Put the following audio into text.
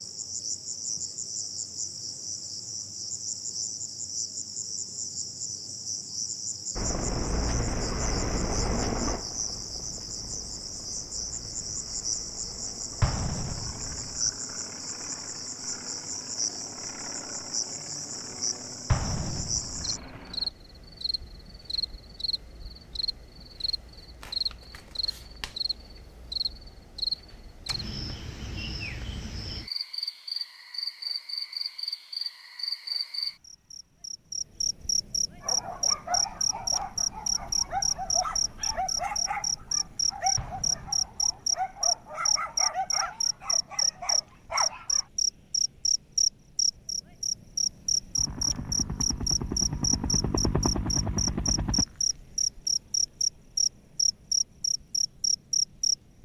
(no speech)